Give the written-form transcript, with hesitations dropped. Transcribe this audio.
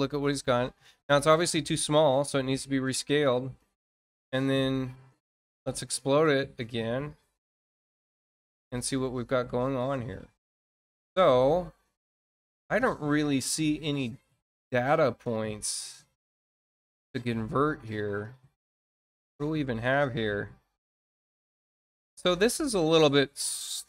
look at what he's got. Now it's obviously too small, so it needs to be rescaled. And then let's explode it again and see what we've got going on here. So I don't really see any data points to convert here. What do we even have here? So this is a little bit